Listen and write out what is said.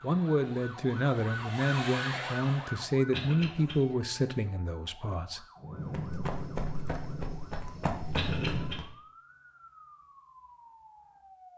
One word led to another, and the man went on to say that many people were settling in those parts.